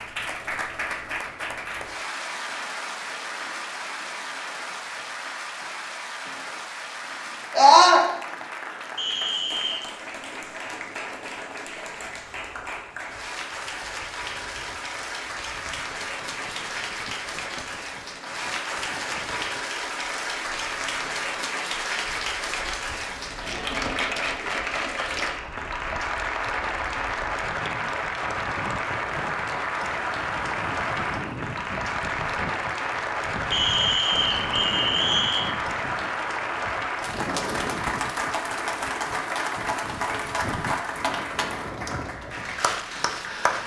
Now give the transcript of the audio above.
(no speech)